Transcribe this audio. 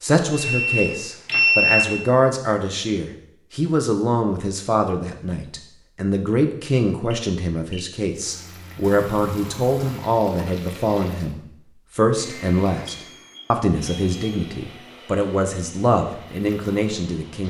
Such was her case, but as regards Ardashir, he was alone with his father that night, and the great king questioned him of his case, whereupon he told him all that had befallen him, first and last, loftiness of his dignity, but it was his love and inclination to the king